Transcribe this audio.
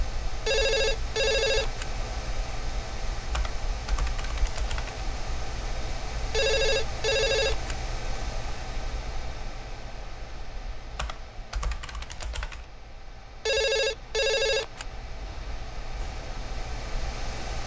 (no speech)